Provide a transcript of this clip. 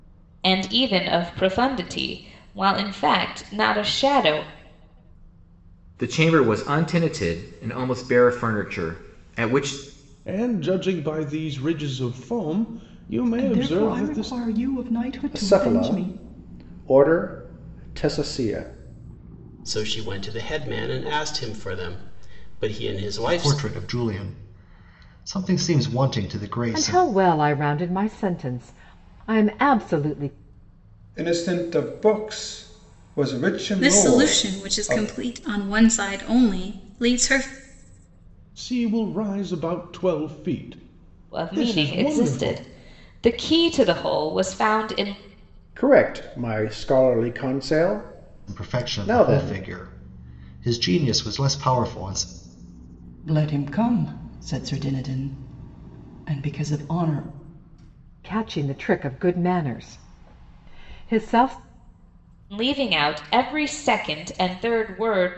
and even of profundity, while in fact not a shadow. The chamber was untenanted and almost bare of furniture, at which... And judging by these ridges of foam, you may observe that this... I require you of knighthood to avenge me. Order Tessacia. So she went to the headman and asked him for them, but he and his wife's... portrait of Julian. Something seems wanting to the grace and how well I rounded my sentence. I am absolutely... innocent of books, was rich in this lore. This solution, which is complete on one side only, leads her... Sea will rise about 12 feet. Of meaning existed. The key to the whole was found in... Correct, my scholarly consail. The perfection of the whole figure. His genius was less powerful as... Let him come, said Sir Dinadan, and because of honor... Catching the trick of good manners. His self... leaving out every second and third word